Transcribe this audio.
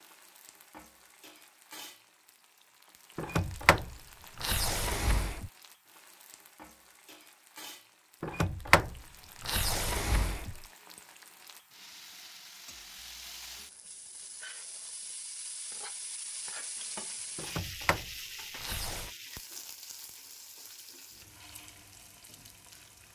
(no speech)